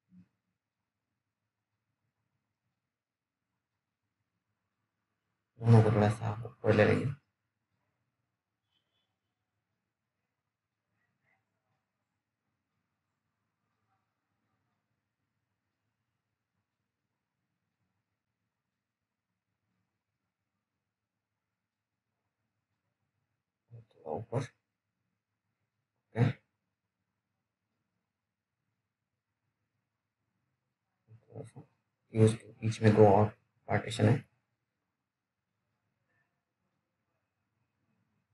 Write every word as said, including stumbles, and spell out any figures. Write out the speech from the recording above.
uno per la sala, quella lì. ऊपर okay use बीच में दो और पार्टीशन है।